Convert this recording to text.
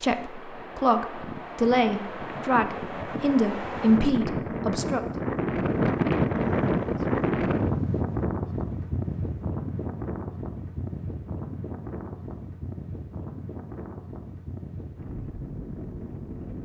check, clog, delay, drag, hinder, impede, obstruct.